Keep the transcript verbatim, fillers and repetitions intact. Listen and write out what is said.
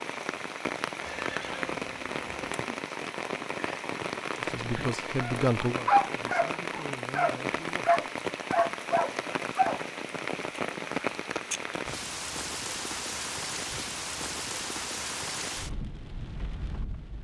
Because it had begun to work.